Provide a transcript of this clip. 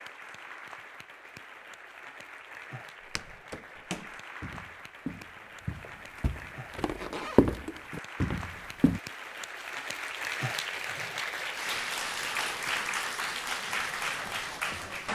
(no speech)